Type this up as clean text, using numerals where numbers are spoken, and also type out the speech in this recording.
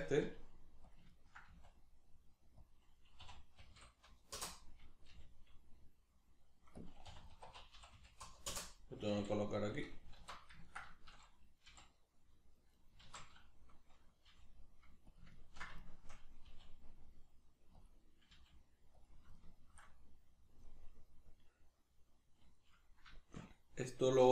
Lo tengo que colocar aquí. Esto lo